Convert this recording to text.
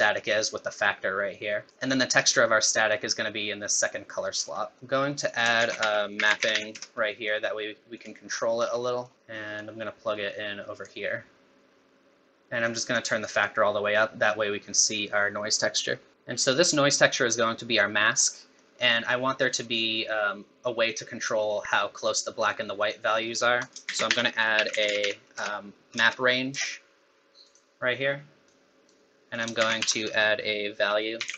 static is with the factor right here. And then the texture of our static is going to be in this second color slot. I'm going to add a mapping right here, that way we can control it a little, and I'm going to plug it in over here. And I'm just going to turn the factor all the way up, that way we can see our noise texture. And so this noise texture is going to be our mask, and I want there to be a way to control how close the black and the white values are. So I'm going to add a map range right here, and I'm going to add a value